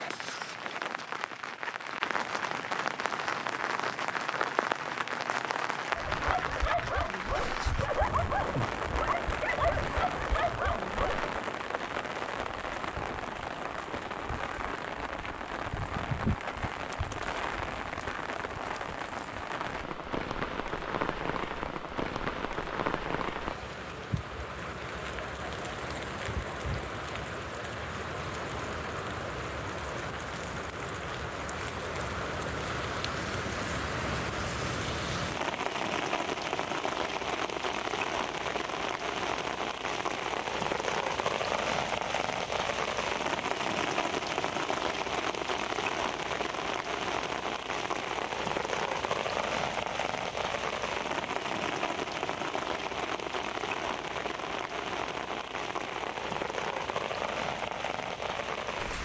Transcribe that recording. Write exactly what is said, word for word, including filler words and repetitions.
(no speech)